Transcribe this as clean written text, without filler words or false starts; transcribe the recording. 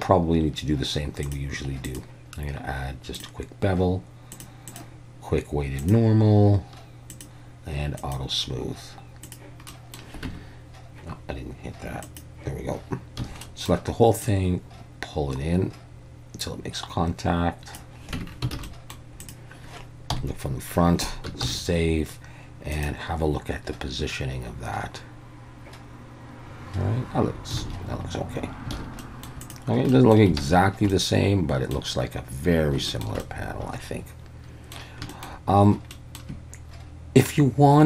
probably need to do the same thing we usually do. I'm going to add just a quick bevel, quick weighted normal, and auto smooth. Oh, I didn't hit that. There we go. Select the whole thing, pull it in until it makes contact. Look from the front, save, and have a look at the positioning of that. All right, that looks okay. Okay, it doesn't look exactly the same, but it looks like a very similar panel, I think. If you want